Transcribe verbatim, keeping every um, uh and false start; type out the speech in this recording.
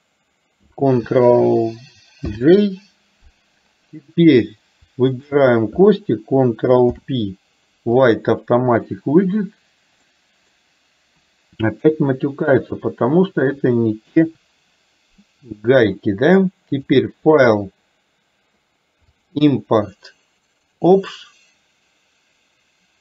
контрол джей. Теперь выбираем кости, контрол пи, White Automatic Widget. Опять матюкается, потому что это не те гайки, да? Теперь файл, импорт, опс.